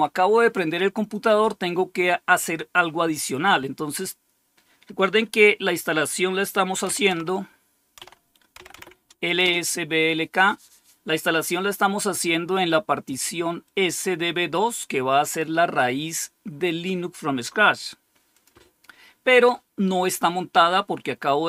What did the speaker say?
Acabo de prender el computador, tengo que hacer algo adicional. Entonces recuerden que la instalación la estamos haciendo lsblk. La instalación la estamos haciendo en la partición sdb2, que va a ser la raíz de Linux from scratch, pero no está montada porque acabo